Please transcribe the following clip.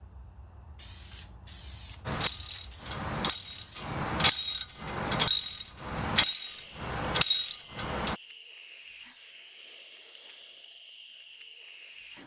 (no speech)